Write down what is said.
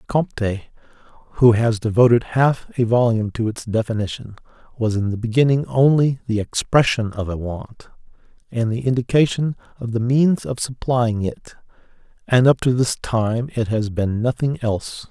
Comte, who has devoted half a volume to its definition, was in the beginning only the expression of a want, and the indication of the means of supplying it, and up to this time it has been nothing else.